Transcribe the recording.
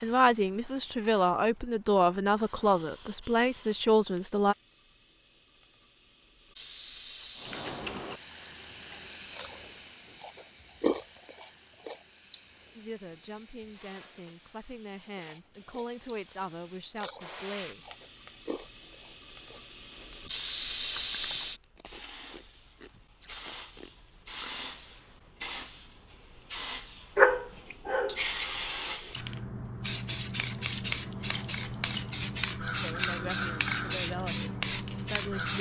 and rising, Mrs. Travilla opened the door of another closet, displaying to the children's delight thither, jumping, dancing, clapping their hands, and calling to each other with shouts of glee. Showing their reverence for their relatives, established